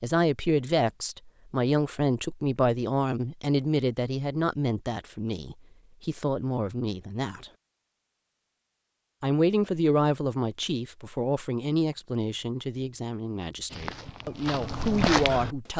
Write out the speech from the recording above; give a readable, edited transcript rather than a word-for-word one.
As I appeared vexed, my young friend took me by the arm and admitted that he had not meant that for me. He thought more of me than that. I'm waiting for the arrival of my chief before offering any explanation to the examining magistrate. I don't know who you are who